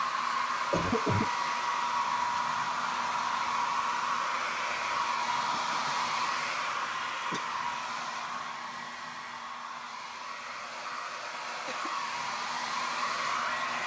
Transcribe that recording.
(no speech)